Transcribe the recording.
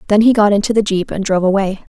Then he got into the Jeep and drove away.